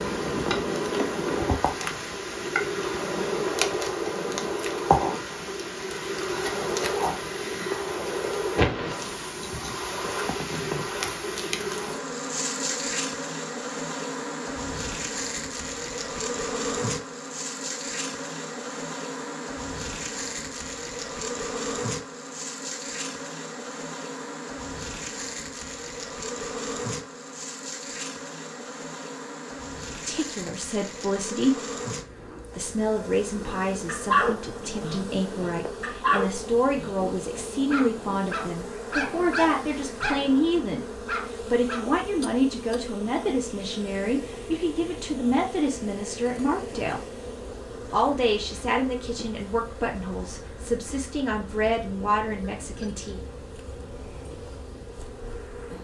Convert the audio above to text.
Said Felicity. The smell of raisin pies is something to tempt an anchorite, and the Story Girl was exceedingly fond of them. Before that, they're just plain heathen. But if you want your money to go to a Methodist missionary, you can give it to the Methodist minister at Markdale. All day she sat in the kitchen and worked buttonholes, subsisting on bread and water and Mexican tea.